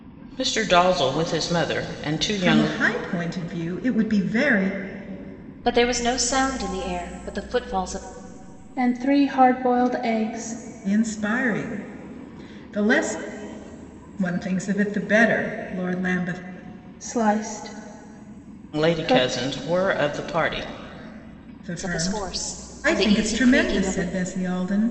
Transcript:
Mr. Dalzell with his mother and two young... From a high point of view, it would be very... But there was no sound in the air but the footfalls of... And 3 hard-boiled eggs. Inspiring. The less one thinks of it, the better, Lord Lambeth. Sliced. Lady cousins were of the party. The his horse. I think it's tremendous, said Bessie Alden.